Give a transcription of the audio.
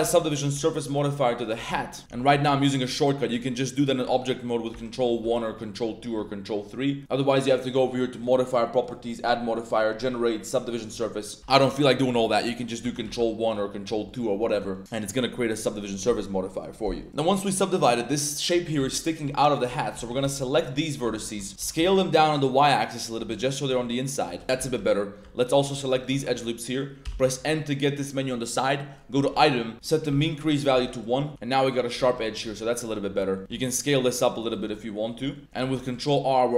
subdivision surface modifier to the hat, and right now I'm using a shortcut. You can just do that in object mode with Control 1 or Control 2 or Control 3. Otherwise, you have to go over here to modifier properties, add modifier, generate subdivision surface. I don't feel like doing all that. You can just do Control 1 or Control 2 or whatever, and it's gonna create a subdivision surface modifier for you. Now, once we subdivide it, this shape here is sticking out of the hat, so we're gonna select these vertices, scale them down on the y-axis a little bit just so they're on the inside. That's a bit better. Let's also select these edge loops here. Press N to get this menu on the side. Go to Item, set the mean crease value to 1, and now we got a sharp edge here, so that's a little bit better. You can scale this up a little bit if you want to, and with Control R, we're